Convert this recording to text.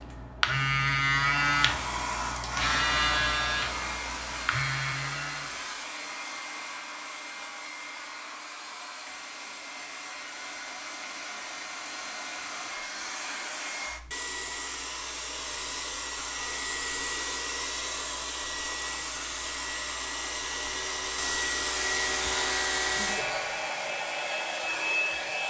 (no speech)